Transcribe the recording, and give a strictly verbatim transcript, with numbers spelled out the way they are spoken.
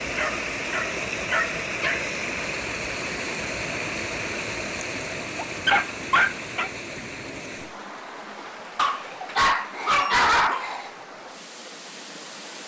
(no speech)